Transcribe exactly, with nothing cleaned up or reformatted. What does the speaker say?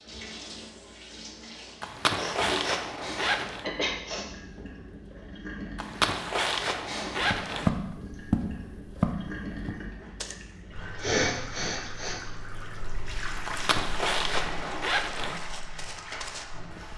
(no speech)